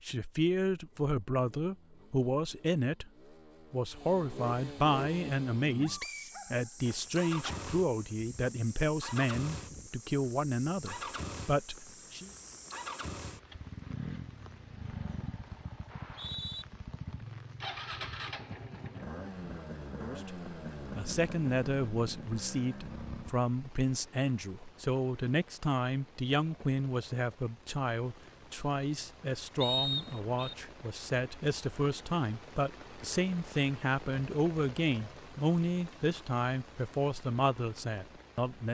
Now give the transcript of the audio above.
She feared for her brother, who was in it, was horrified by and amazed at the strange cruelty that impels men to kill one another. But a second letter was received from Prince Andrew. So the next time the young queen was to have a child, twice as strong a watch was set as the first time. But the same thing happened over again, only this time her foster mother said, "Not